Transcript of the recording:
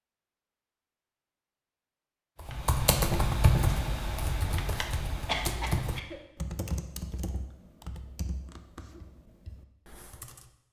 (no speech)